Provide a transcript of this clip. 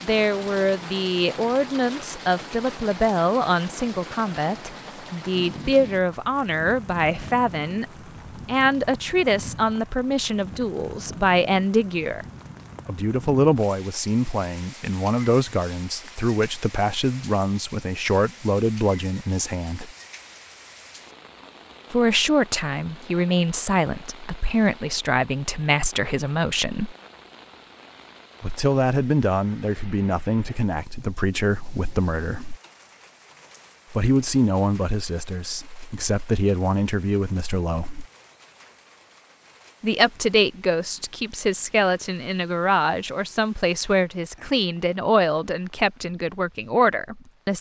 There were the Ordonnance of Philip le Bel on single combat, the Theatre of Honour by Favyn, and a treatise on the permission of duels by Andiguier. A beautiful little boy was seen playing in one of those gardens through which the passage runs with a short loaded bludgeon in his hand. For a short time he remained silent, apparently striving to master his emotion. But till that had been done, there could be nothing to connect the preacher with the murder. But he would see no one but his sisters, except that he had one interview with Mr. Lowe. The up-to-date ghost keeps his skeleton in a garage or someplace where it is cleaned and oiled and kept in good working order.